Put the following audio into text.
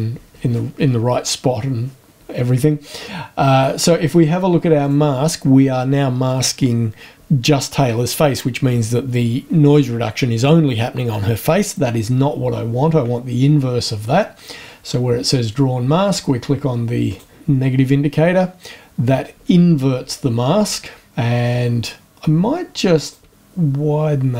in the right spot and everything. So if we have a look at our mask, we are now masking just Taylor's face, which means that the noise reduction is only happening on her face. That is not what I want. I want the inverse of that. So where it says drawn mask, we click on the negative indicator. That inverts the mask, and I might just widen